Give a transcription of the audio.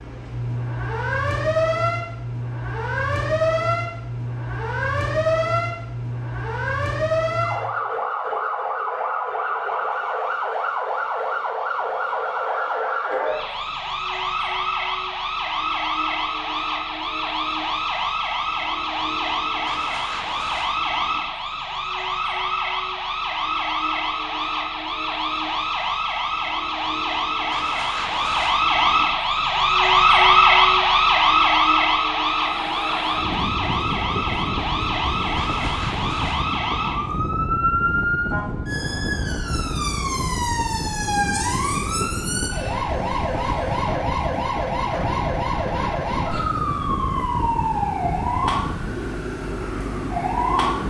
(no speech)